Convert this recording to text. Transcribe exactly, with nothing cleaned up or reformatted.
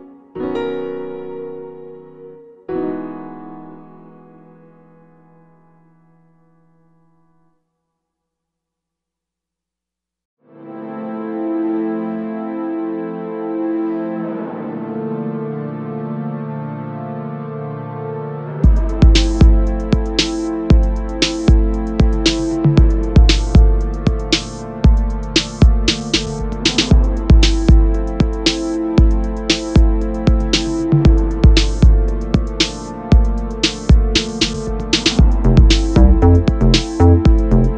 (no speech)